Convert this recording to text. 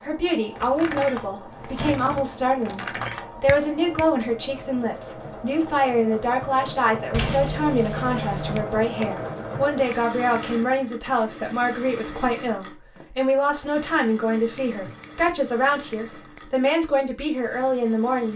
Her beauty, always notable, became almost startling. There was a new glow in her cheeks and lips, new fire in the dark-lashed eyes that were so charming a contrast to her bright hair. One day Gabrielle came running to tell us that Marguerite was quite ill, and we lost no time in going to see her. Fetch is around here. The man's going to be here early in the morning.